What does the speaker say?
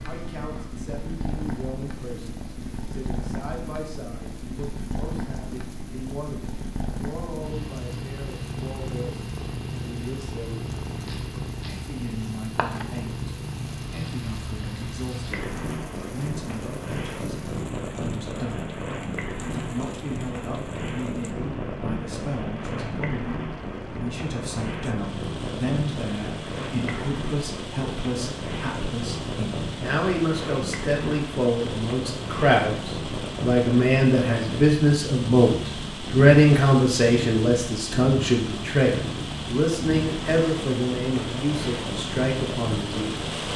I count 17 willing persons sitting side by side who look most happy in one of them, drawn over by a pair of small horses. In this age, figured in my young age, every offer was exhausted, mentally I just died. Not been held up by the spell which was upon me, we should have sunk down, then and there, in a hopeless, helpless, hapless heap. Now he must go steadily forward amongst crowds, like a man that has business of moment, dreading conversation lest his tongue should betray him, listening ever for the name of Yusuf to strike upon his ear.